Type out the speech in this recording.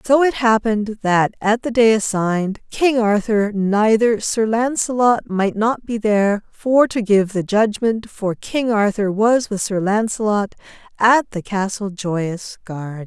So it happened that at the day assigned, King Arthur neither Sir Lancelot might not be there for to give the judgment, for King Arthur was with Sir Lancelot at the Castle Joyous Gard.